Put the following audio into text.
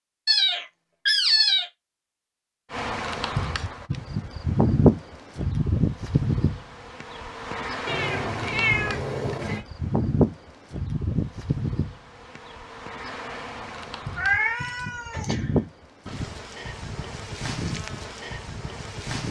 (no speech)